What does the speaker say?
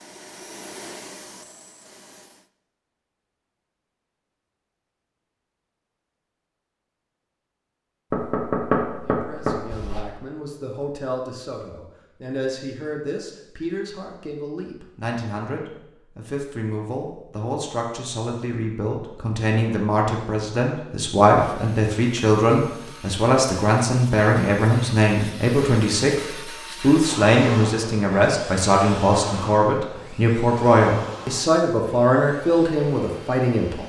Impressive young Lackman was the Hotel de Soto, and as he heard this, Peter's heart gave a leap. 1900, a fifth removal, the whole structure solidly rebuilt, containing the martyred president, his wife, and their 3 children, as well as the grandson bearing Abraham's name. April 26th, Booth slain in resisting arrest by Sergeant Boston Corbett near Port Royal. The sight of a foreigner filled him with a fighting impulse.